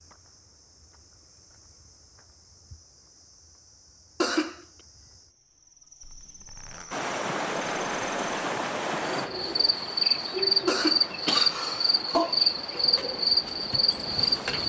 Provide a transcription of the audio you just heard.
(no speech)